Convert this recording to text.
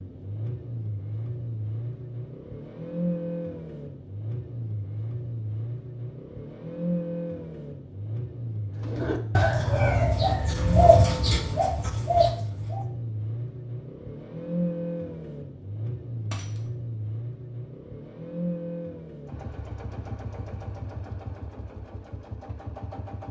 (no speech)